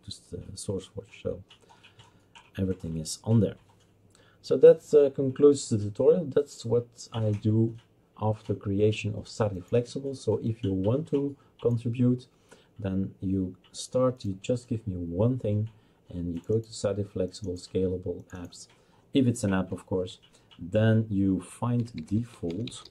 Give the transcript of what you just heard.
just SourceForge. So everything is on there. So that concludes the tutorial. That's what I do after creation of Sardi Flexible. So if you want to contribute, then you just give me one thing, and you go to Sardi Flexible Scalable Apps. If it's an app, of course, then you find default